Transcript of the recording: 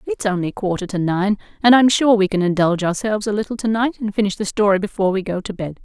It's only 9:15, and I'm sure we can indulge ourselves a little tonight and finish the story before we go to bed.